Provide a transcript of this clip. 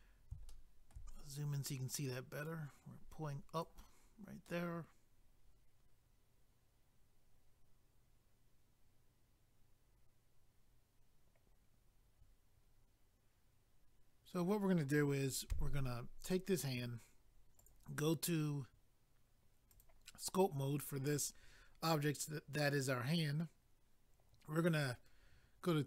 Zoom in so you can see that better. We're pulling up right there. So what we're going to do is we're going to take this hand, go to sculpt mode for this object that is our hand. We're going to go to